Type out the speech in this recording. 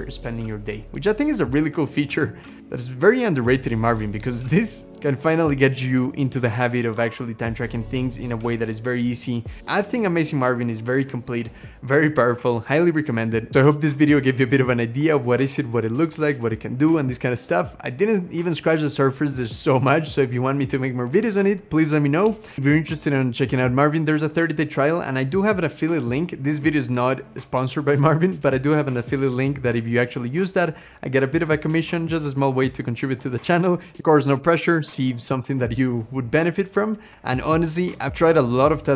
spending your day, which I think is a really cool feature that is very underrated in Marvin, because this can finally get you into the habit of actually time tracking things in a way that is very easy. I think Amazing Marvin is very complete, very powerful, highly recommended. So I hope this video gave you a bit of an idea of what it looks like, what it can do, and this kind of stuff. I didn't even scratch the surface, there's so much, so if you want me to make more videos on it, please let me know. If you're interested in checking out Marvin, there's a 30-day trial, and I do have an affiliate link. This video is not sponsored by Marvin, but I do have an affiliate link that if you actually use that, I get a bit of a commission, just a small way to contribute to the channel. Of course, no pressure, see something that you would benefit from. And honestly, I've tried a lot of tests